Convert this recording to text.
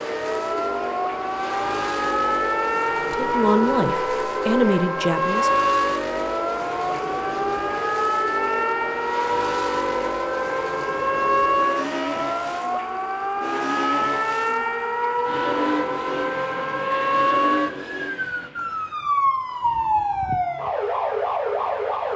Taking on Life, animated Japanese